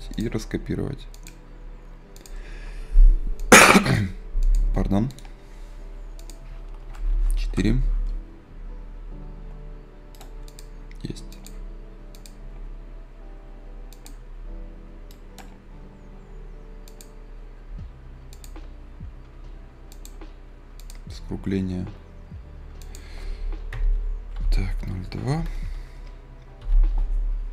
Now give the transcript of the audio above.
и раскопировать. Пардон. 4. Есть. Скругление. Так, 0,2.